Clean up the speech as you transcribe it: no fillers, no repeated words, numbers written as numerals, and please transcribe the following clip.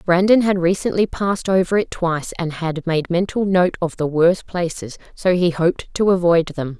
Brandon had recently passed over it twice and had made mental note of the worst places, so he hoped to avoid them.